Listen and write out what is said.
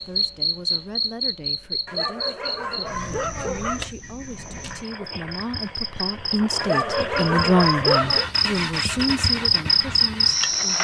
Thursday was a red-letter day for Edith, but in the afternoon she always took tea with Mama and Papa in state in the drawing room. When we're soon seated on cushions